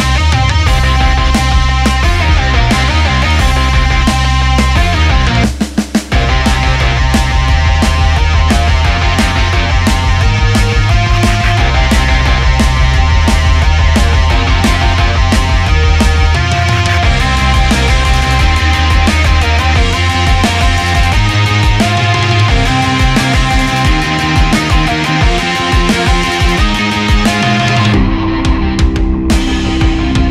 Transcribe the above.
(no speech)